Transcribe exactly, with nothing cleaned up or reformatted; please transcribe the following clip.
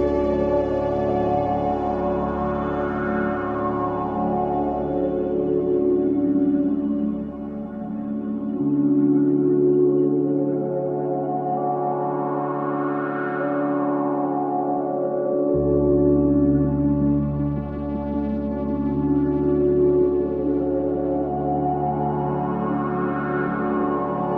(no speech)